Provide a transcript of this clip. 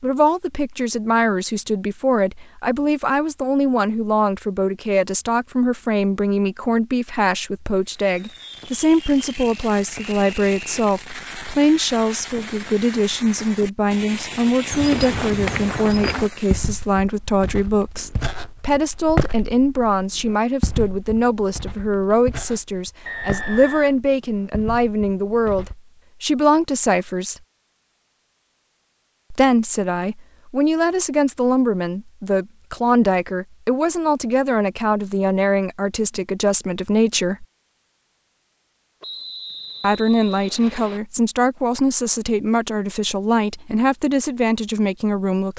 But of all the picture's admirers who stood before it, I believe I was the only one who longed for Boadicea to stalk from her frame bringing me corned beef hash with poached egg. The same principle applies to the library itself. Plain shelves filled with good editions and good bindings are more truly decorative than ornate bookcases lined with tawdry books. Pedestaled and in bronze she might have stood with the noblest of her heroic sisters as liver and bacon enlivening the world. She belonged to Cypher's. "Then," said I, "when you led us against the lumberman, the Klondiker, it wasn't altogether on account of the unerring artistic adjustment of nature. Pattern and light and color, since dark walls necessitate much artificial light, and have the disadvantage of making a room look